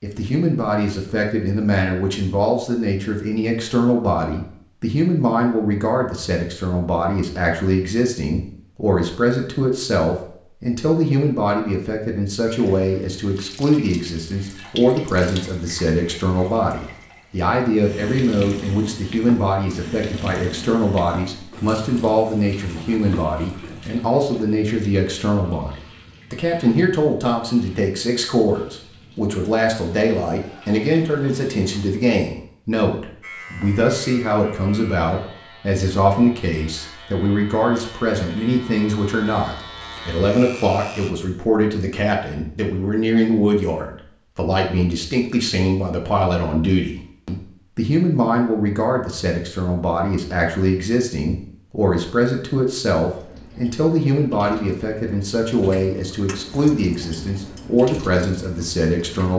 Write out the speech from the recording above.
If the human body is affected in a manner which involves the nature of any external body, the human mind will regard the said external body as actually existing, or as present to itself, until the human body be affected in such a way as to exclude the existence or the presence of the said external body. The idea of every mode in which the human body is affected by external bodies must involve the nature of the human body, and also the nature of the external body. The captain here told Thompson to take 6 quarters, which would last till daylight, and again turn his attention to the game. Note: we thus see how it comes about, as is often the case, that we regard as present many things which are not. At 11 o'clock it was reported to the captain that we were nearing the wood yard, the light being distinctly seen by the pilot on duty. The human mind will regard the said external body as actually existing, or as present to itself, until the human body be affected in such a way as to exclude the existence or the presence of the said external